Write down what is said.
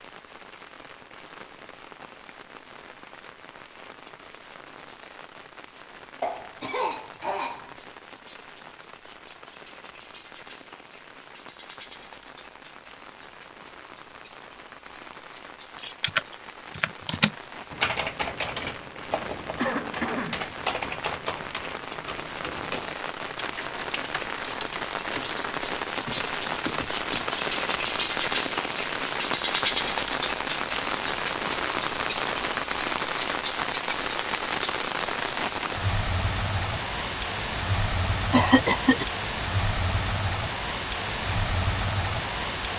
(no speech)